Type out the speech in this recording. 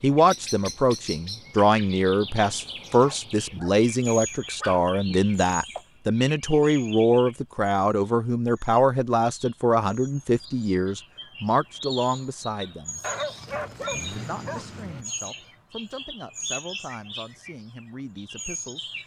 He watched them approaching, drawing nearer past first this blazing electric star and then that, the minatory roar of the crowd over whom their power had lasted for 150 years marched along beside them. He could not restrain himself from jumping up several times on seeing him read these epistles